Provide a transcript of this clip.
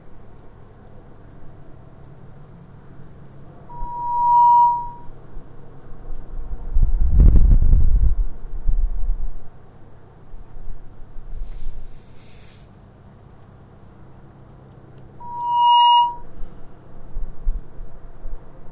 (no speech)